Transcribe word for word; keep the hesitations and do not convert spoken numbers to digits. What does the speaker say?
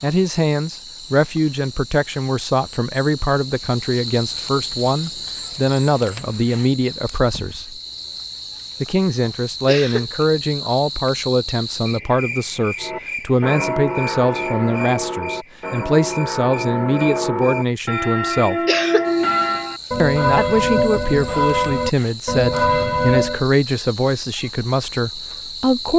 At his hands, refuge and protection were sought from every part of the country against first one, then another of the immediate oppressors. The king's interest lay in encouraging all partial attempts on the part of the serfs to emancipate themselves from their masters, and place themselves in immediate subordination to himself. Mary, not wishing to appear foolishly timid, said, in as courageous a voice as she could muster, "Of course